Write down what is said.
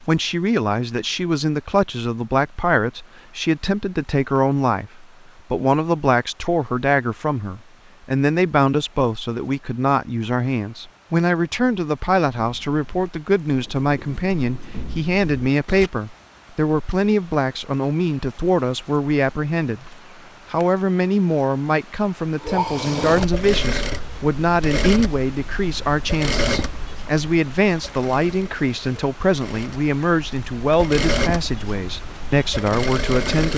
When she realized that she was in the clutches of the black pirates, she attempted to take her own life, but one of the blacks tore her dagger from her, and then they bound us both so that we could not use our hands. When I returned to the pilot house to report the good news to my companion, he handed me a paper. There were plenty of blacks on Omin to thwart us were we apprehended. However many more might come from the temples and gardens of Ishus would not in any way decrease our chances. As we advanced, the light increased until presently we emerged into well-lighted passageways. Next at our were to attend to